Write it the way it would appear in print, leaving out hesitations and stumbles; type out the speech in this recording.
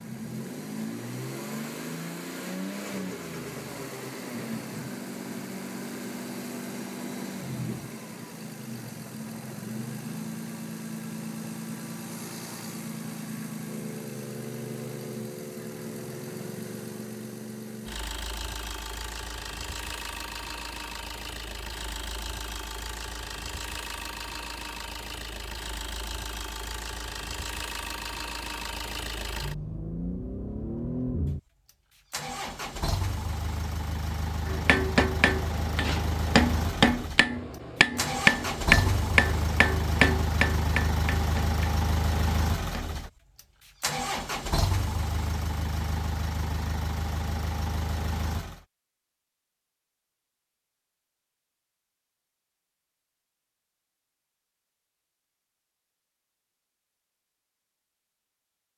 (no speech)